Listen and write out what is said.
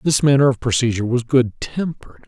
This manner of procedure was good-tempered,